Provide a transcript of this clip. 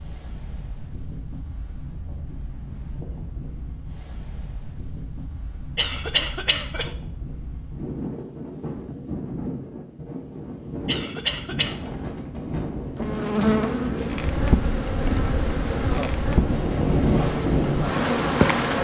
Oh,